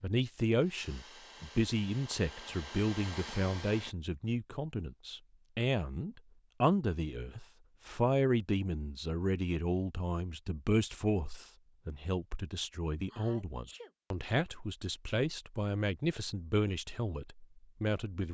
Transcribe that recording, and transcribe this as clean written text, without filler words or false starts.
Beneath the ocean, busy insects are building the foundations of new continents. And, under the earth, fiery demons are ready at all times to burst forth and help to destroy the old one. The hat was displaced by a magnificent burnished helmet, mounted with